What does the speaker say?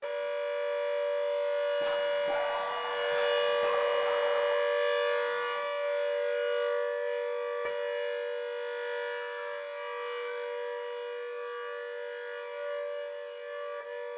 (no speech)